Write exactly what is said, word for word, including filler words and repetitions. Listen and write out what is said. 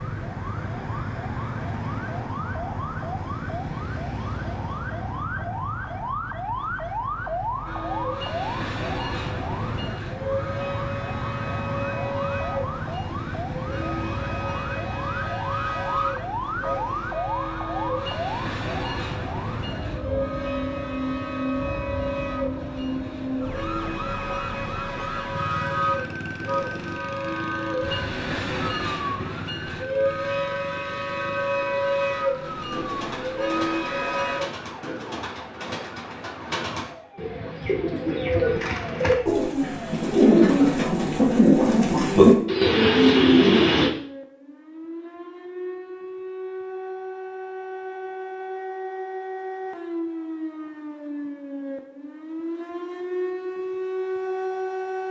(no speech)